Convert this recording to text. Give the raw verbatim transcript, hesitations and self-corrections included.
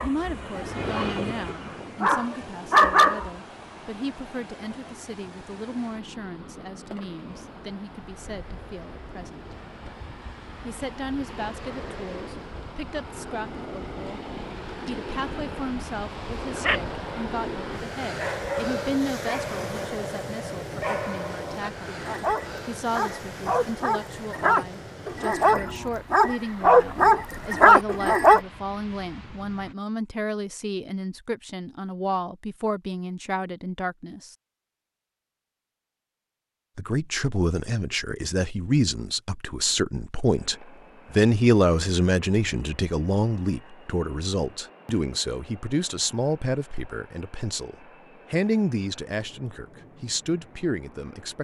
He might, of course, have gone there now, in some capacity or other, but he preferred to enter the city with a little more assurance as to means than he could be said to feel at present. He set down his basket of tools, picked up the scrap of oak wool, beat a pathway for himself with his stick, and got over the hedge. It had been no Vestal who chose that missile for opening or attacking him. He saw this with his intellectual eye, just for a short, fleeting while, as by the light of a falling lamp one might momentarily see an inscription on a wall before being enshrouded in darkness. The great trouble with an amateur is that he reasons up to a certain point. Then he allows his imagination to take a long leap toward a result. Doing so, he produced a small pad of paper and a pencil. Handing these to Ashton-Kirk, he stood peering at them expectantly.